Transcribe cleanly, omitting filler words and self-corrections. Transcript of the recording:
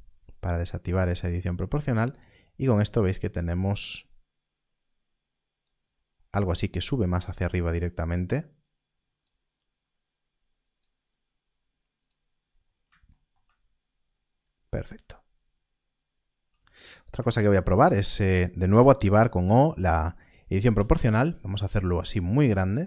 para desactivar esa edición proporcional, y con esto veis que tenemos algo así que sube más hacia arriba directamente. Perfecto. Otra cosa que voy a probar es de nuevo activar con O la edición proporcional. Vamos a hacerlo así muy grande.